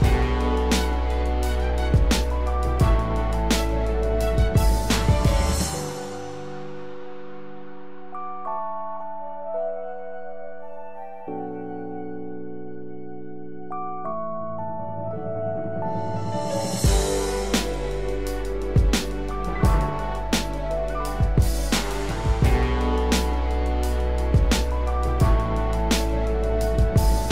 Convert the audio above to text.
(no speech)